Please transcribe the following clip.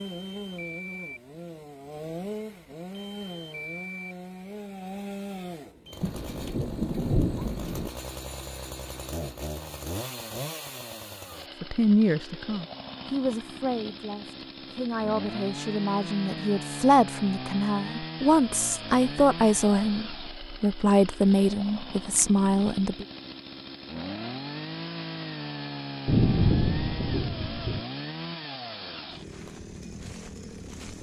For 10 years to come. He was afraid lest King Iobates should imagine that he had fled from the canal. Once I thought I saw him, replied the maiden with a smile and a